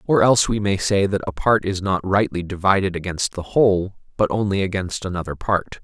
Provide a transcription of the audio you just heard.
Or else we may say that a part is not rightly divided against the whole, but only against another part.